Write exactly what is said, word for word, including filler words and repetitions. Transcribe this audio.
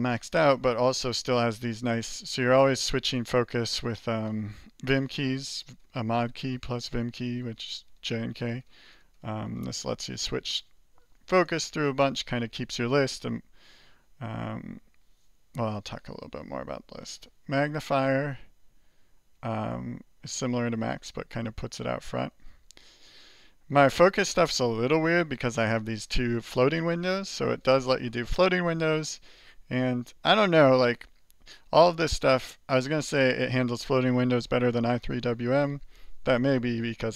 maxed out, but also still has these nice, so you're always switching focus with um, Vim keys, a mod key plus Vim key, which is J and K. Um, this lets you switch focus through a bunch, kind of keeps your list. And um, well, I'll talk a little bit more about the list. Magnifier um, is similar to Max, but kind of puts it out front. My focus stuff's a little weird because I have these two floating windows, so it does let you do floating windows. And I don't know, like all of this stuff, I was going to say it handles floating windows better than i three W M. That may be because